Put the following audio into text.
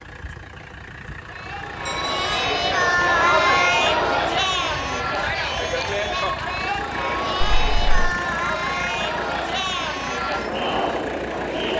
(no speech)